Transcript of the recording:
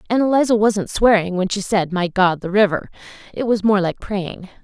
And Eliza wasn't swearing when she said, "My God, the river." It was more like praying.